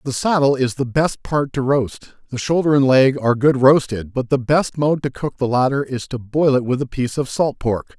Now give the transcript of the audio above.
The saddle is the best part to roast. The shoulder and leg are good roasted, but the best mode to cook the latter is to boil it with a piece of salt pork.